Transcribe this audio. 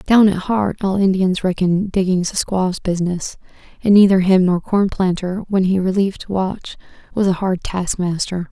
Down at heart, all Indians reckon digging's a squaw's business, and neither him nor Cornplanter, when he relieved to watch, was a hard taskmaster.